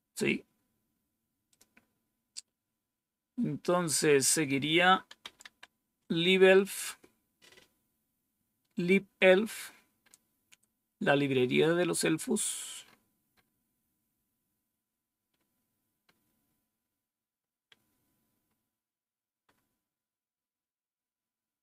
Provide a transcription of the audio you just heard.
¿sí? Entonces seguiría libelf, la librería de los elfos.